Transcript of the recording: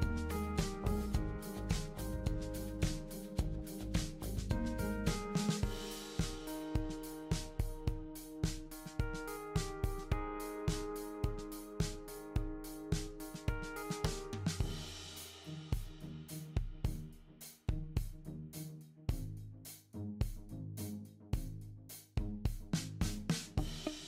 (no speech)